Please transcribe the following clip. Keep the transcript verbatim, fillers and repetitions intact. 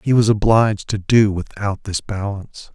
he was obliged to do without this balance.